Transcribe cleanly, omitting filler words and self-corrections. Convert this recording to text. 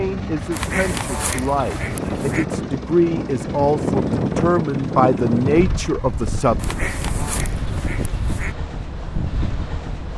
is essential to life, and its degree is also determined by the nature of the substance.